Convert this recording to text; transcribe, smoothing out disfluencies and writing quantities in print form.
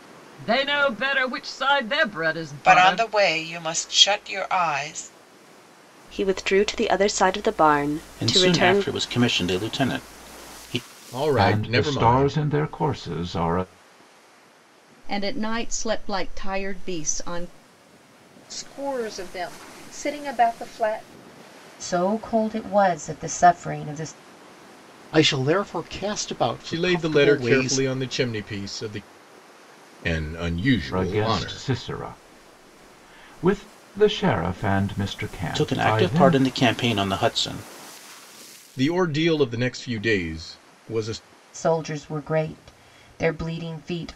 They know better which side their bread is buttered. But on the way you must shut your eyes. He withdrew to the other side of the barn and to soon return. After was commissioned a lieutenant. All right, and never mind. The stars in their courses are. And at night slept like tired beasts on. Scores of them sitting about the flat. So cold it was at the suffering of this. I shall therefore cast about. She laid the letter carefully on the chimney-piece of the. An unusual honor. Sisera. With the sheriff and Mr. Camp. Took an active part in the campaign on the Hudson. The ordeal of the next few days was a. Soldiers were great, their bleeding feet